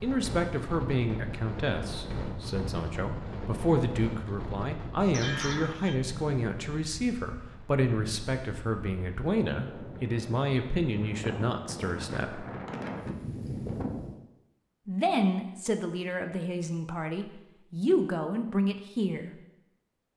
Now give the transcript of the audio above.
"In respect of her being a countess," said Sancho, before the Duke could reply, "I am, for your highness, going out to receive her, but in respect of her being a duenna, it is my opinion you should not stir a step." "Then," said the leader of the hazing party, "you go and bring it here."